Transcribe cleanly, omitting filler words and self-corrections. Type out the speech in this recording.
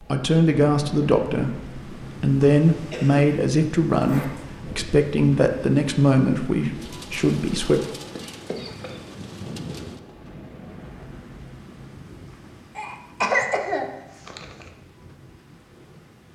I turned aghast to the doctor and then made as if to run, expecting that the next moment we should be swept.